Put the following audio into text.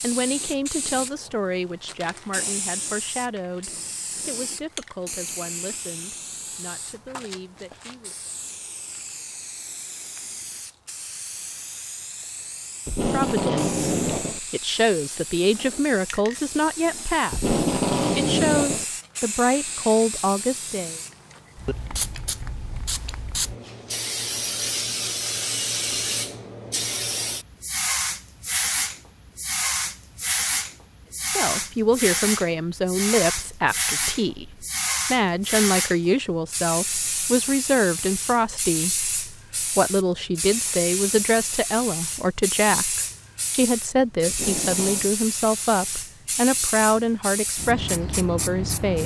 And when he came to tell the story which Jack Martin had foreshadowed, it was difficult, as one listened, not to believe that he was... Providence. It shows that the age of miracles is not yet past. It shows the bright, cold August day. You will hear from Graham's own lips after tea. Madge, unlike her usual self, was reserved and frosty. What little she did say was addressed to Ella or to Jack. She had said this, he suddenly drew himself up, and a proud and hard expression came over his face.